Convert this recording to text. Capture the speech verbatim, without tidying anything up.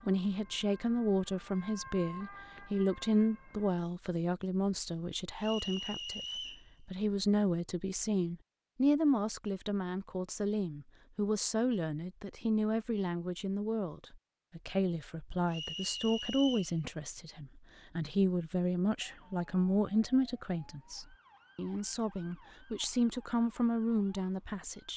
When he had shaken the water from his beard, he looked in the well for the ugly monster which had held him captive, but he was nowhere to be seen. Near the mosque lived a man called Salim, who was so learned that he knew every language in the world. The Caliph replied that the stork had always interested him, and he would very much like a more intimate acquaintance. And sobbing, which seemed to come from a room down the passage,